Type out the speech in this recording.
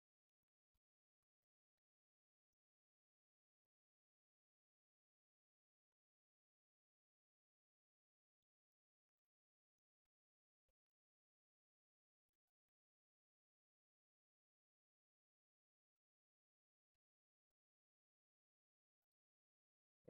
(no speech)